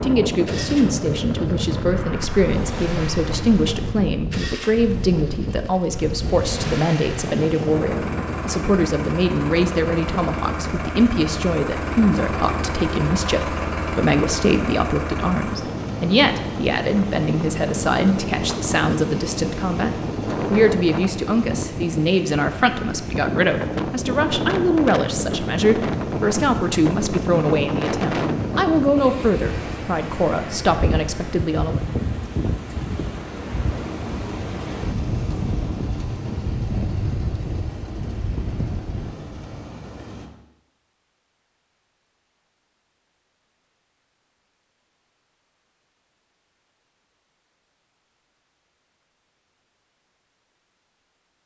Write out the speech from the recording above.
Tingich gave the student station to which his birth and experience gave him so distinguished a claim with a grave dignity that always gives force to the mandates of a native warrior. The supporters of the maiden raised their ready tomahawks with the impious joy that hens are caught to take in mischief, but Magnus stayed the uplifted arms. "And yet," he added, bending his head aside to catch the sounds of the distant combat, "we are to be of use to Uncas. These knaves in our front must be got rid of. As to rush, I little relish such a measure, for a scalp or two must be thrown away in the attempt." "I will go no further," cried Cora, stopping unexpectedly on a limb.